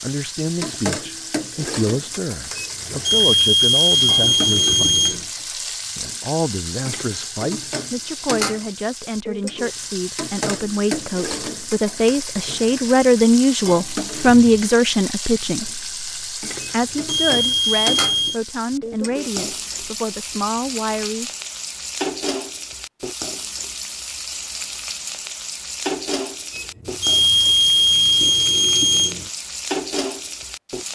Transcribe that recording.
understand the speech, and feel a stir, a fellowship in all disastrous fight. All disastrous fight? Mr. Poyser had just entered in shirt sleeves and open waistcoat, with a face a shade redder than usual from the exertion of pitching. As he stood, red, rotund, and radiant, before the small, wiry,